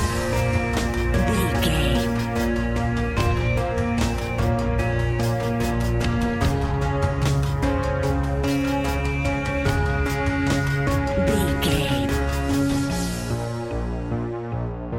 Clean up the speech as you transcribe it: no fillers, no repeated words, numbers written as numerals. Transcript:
(no speech)